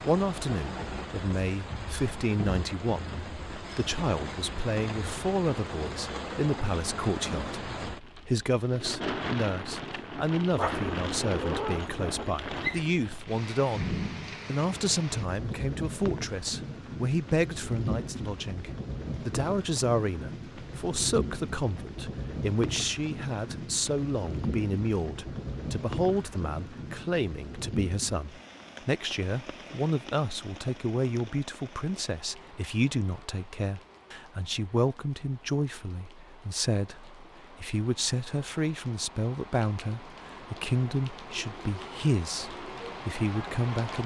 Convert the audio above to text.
One afternoon of May 1591, the child was playing with 4 other boys in the palace courtyard, his governess, nurse and another female servant being close by. The youth wandered on, and after some time came to a fortress where he begged for a night's lodging. The Dowager Tsarina forsook the convent in which she had so long been immured to behold the man claiming to be her son. "Next year, one of us will take away your beautiful princess if you do not take care." And she welcomed him joyfully and said, if he would set her free from the spell that bound her, the kingdom should be his if he would come back